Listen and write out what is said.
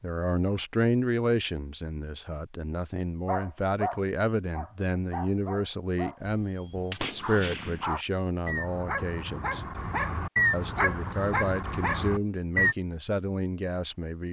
There are no strained relations in this hut, and nothing more emphatically evident than the universally amiable spirit which is shown on all occasions. As to the carbide consumed in making the acetylene gas may be